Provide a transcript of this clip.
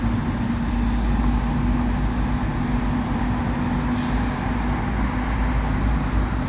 (no speech)